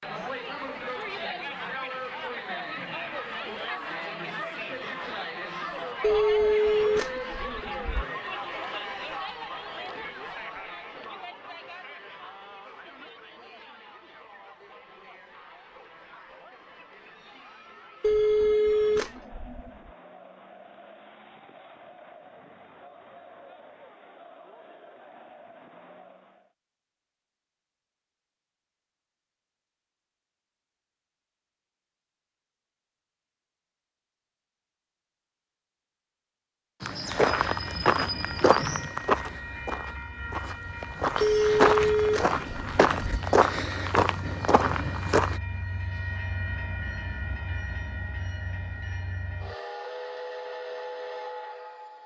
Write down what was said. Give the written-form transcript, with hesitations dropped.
Plate number 13, Taylor Freeman.